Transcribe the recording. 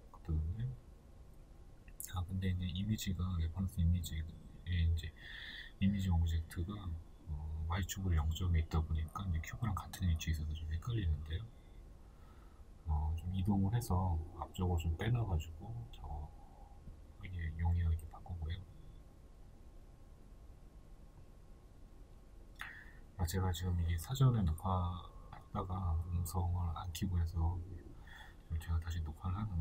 근데 이제 이미지가 레퍼런스 이미지에 이제 이미지 오브젝트가 y축으로 0점에 있다 보니까 이제 큐브랑 같은 위치에 있어서 좀 헷갈리는데요. 좀 이동을 해서 앞쪽으로 좀 빼놔가지고 이게 용이하게 바꾸고요. 제가 지금 이게 사전에 녹화했다가 음성을 안 켜고 해서 제가 다시 녹화를 하는데